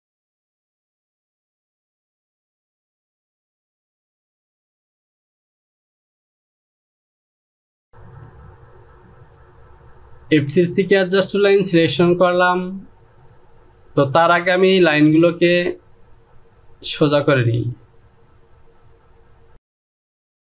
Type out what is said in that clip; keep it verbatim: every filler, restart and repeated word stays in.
F three থেকে adjust line selection করলাম। তো তার আগে আমি এই লাইনগুলোকে সোজা করে নিই।